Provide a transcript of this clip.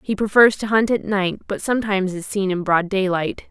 He prefers to hunt at night, but sometimes is seen in broad daylight.